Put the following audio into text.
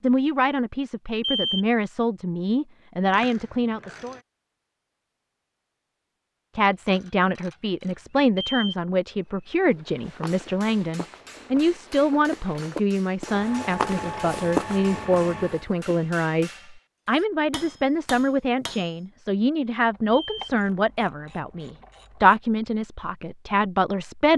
Then will you write on a piece of paper that the mare is sold to me, and that I am to clean out the store? Tad sank down at her feet and explained the terms on which he had procured Ginny from Mr. Langdon. "And you still want a pony, do you, my son?" asked Mrs. Butler, leaning forward with a twinkle in her eyes. "I'm invited to spend the summer with Aunt Jane, so you need have no concern whatever about me." Document in his pocket, Tad Butler sped